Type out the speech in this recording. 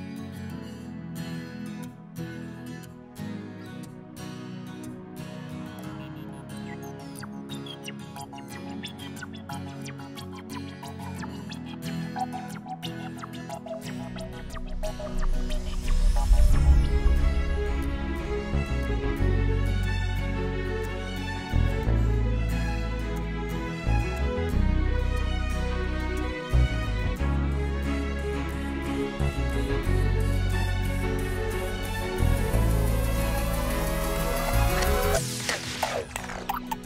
(no speech)